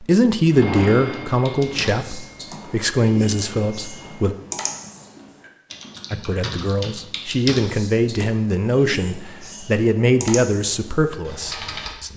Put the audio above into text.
"Isn't he the dear, comical chap?" exclaimed Mrs. Phillips, with I put at the girls. She even conveyed to him the notion that he had made the others superfluous.